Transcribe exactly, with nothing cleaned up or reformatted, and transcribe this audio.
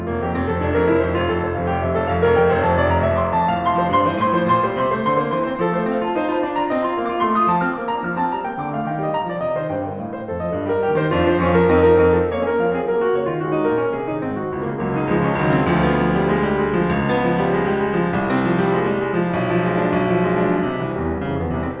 (no speech)